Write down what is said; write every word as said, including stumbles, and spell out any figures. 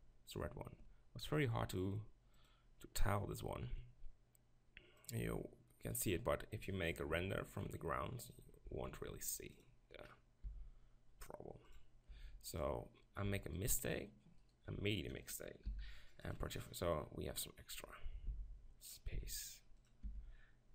It's the red one. It's very hard to to tell this one. You can see it, but if you make a render from the ground, you won't really see the problem. So I make a mistake, I made a mistake, and project. So we have some extra space.